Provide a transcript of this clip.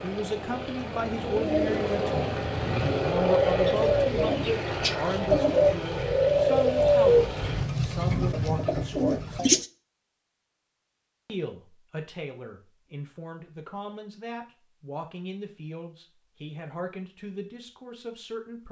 He was accompanied by his ordinary retainer, whose number of above 200, armed as usual, some with halberds, some with walking swords. Peel, a tailor, informed the commons that, walking in the fields, he had hearkened to the discourse of certain